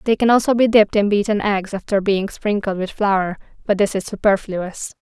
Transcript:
They can also be dipped in beaten eggs after being sprinkled with flour, but this is superfluous.